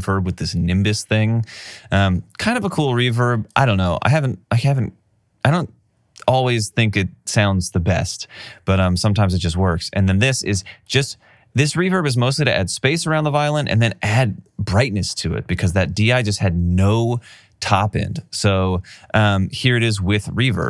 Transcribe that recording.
reverb with this Nimbus thing. Kind of a cool reverb. I don't know. I don't always think it sounds the best, but sometimes it just works. And then this reverb is mostly to add space around the violin and then add brightness to it, because that DI just had no top end. So here it is with reverb.